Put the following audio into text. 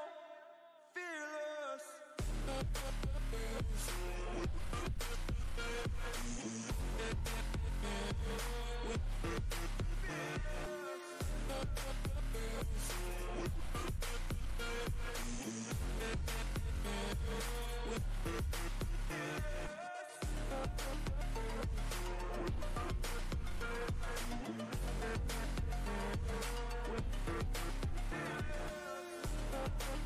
(no speech)